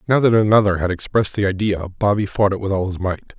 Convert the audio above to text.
Now that another had expressed the idea, Bobby fought it with all his might.